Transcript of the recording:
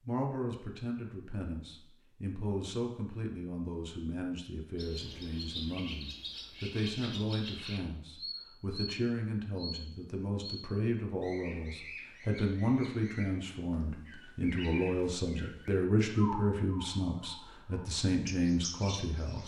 Marlborough's pretended repentance imposed so completely on those who managed the affairs of James in London that they sent Roy to France with the cheering intelligence that the most depraved of all rebels had been wonderfully transformed into a loyal subject. Their richly perfumed snubs at the St. James Coffee House